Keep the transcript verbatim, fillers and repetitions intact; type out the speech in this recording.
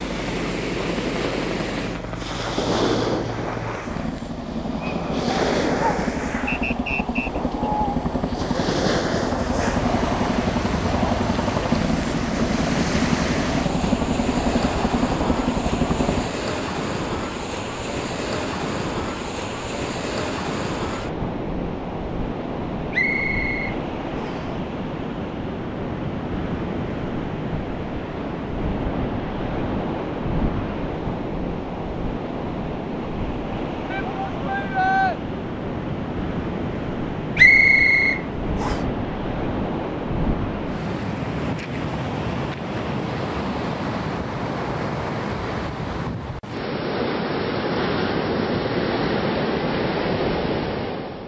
(no speech)